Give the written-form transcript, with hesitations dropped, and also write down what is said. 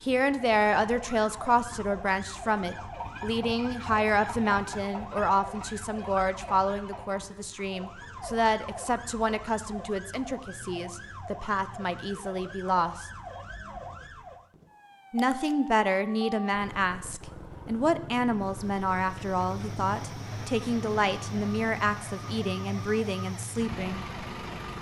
Here and there, other trails crossed it or branched from it, leading higher up the mountain or off into some gorge following the course of the stream, so that, except to one accustomed to its intricacies, the path might easily be lost. Nothing better need a man ask. And what animals men are, after all, he thought, taking delight in the mere acts of eating and breathing and sleeping.